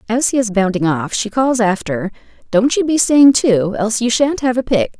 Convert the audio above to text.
As he is bounding off, she calls after, "Don't you be staying too, else you shan't have a pick."